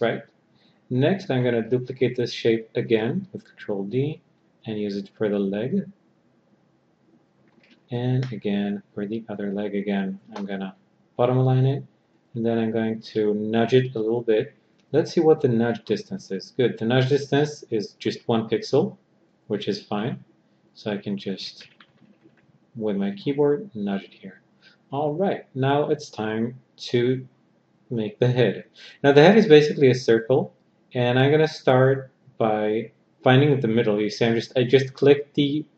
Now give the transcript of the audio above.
right? Next, I'm going to duplicate this shape again with Control D and use it for the leg. And again, for the other leg again, I'm going to bottom align it, and then I'm going to nudge it a little bit. Let's see what the nudge distance is. Good, the nudge distance is just 1 pixel, which is fine. So I can just, with my keyboard, nudge it here. Alright, now it's time to make the head. Now the head is basically a circle, and I'm going to start by finding the middle. You see, I just clicked the